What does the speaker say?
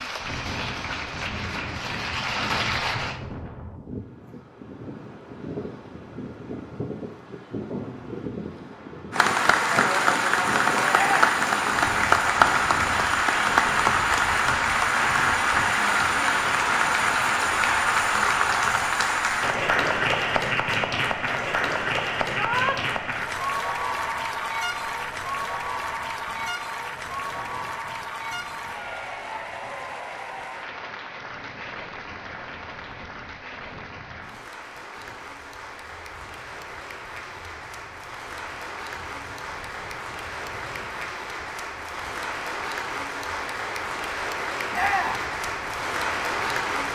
(no speech)